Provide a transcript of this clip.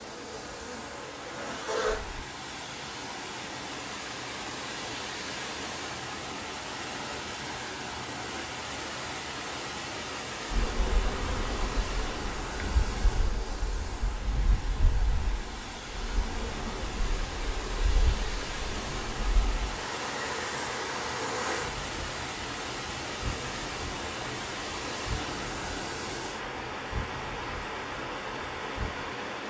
(no speech)